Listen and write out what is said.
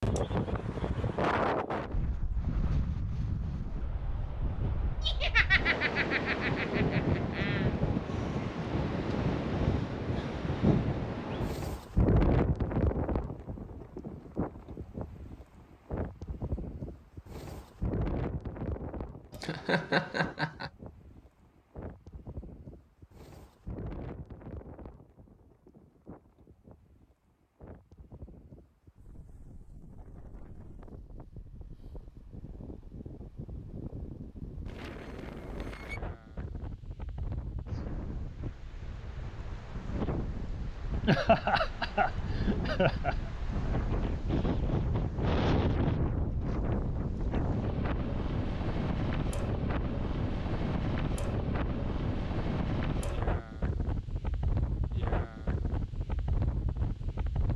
(no speech)